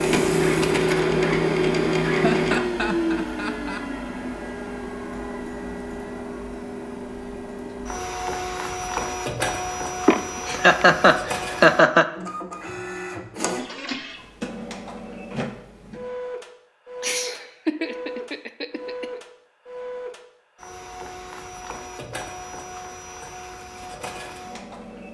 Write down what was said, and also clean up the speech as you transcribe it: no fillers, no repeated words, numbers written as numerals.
(no speech)